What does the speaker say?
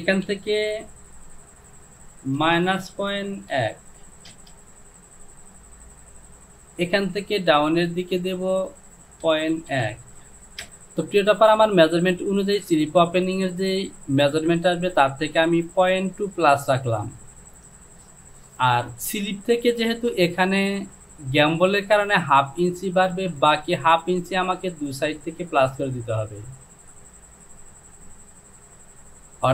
এখান থেকে -0.1, এখান থেকে ডাউনের দিকে দেব 0.1। তো প্রিয় টপার, আমার মেজারমেন্ট অনুযায়ী স্লিপ ওপেনিং এর যে মেজারমেন্ট আসবে তার থেকে আমি 0.2 প্লাস রাখলাম। আর স্লিপ থেকে যেহেতু এখানে গ্যাম্বলের কারণে 1/2 ইঞ্চি বাড়বে, বাকি 1/2 ইঞ্চি আমাকে দু সাইড থেকে প্লাস করে দিতে হবে।